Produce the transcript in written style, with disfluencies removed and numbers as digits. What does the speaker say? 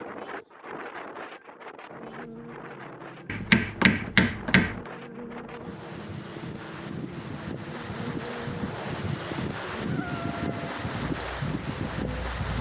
(no speech)